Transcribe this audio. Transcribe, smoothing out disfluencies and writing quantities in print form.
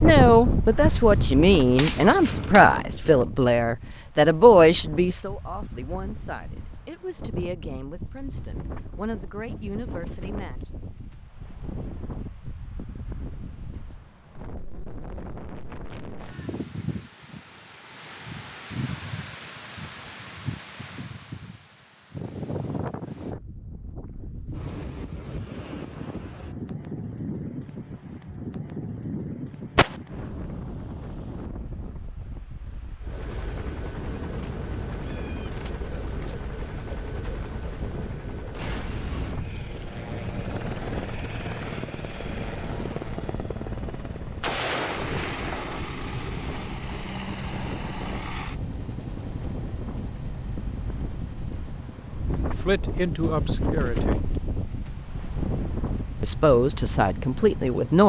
No, but that's what you mean, and I'm surprised, Philip Blair, that a boy should be so awfully one-sided. It was to be a game with Princeton, one of the great university matches. Flit into obscurity. Disposed to side completely with North.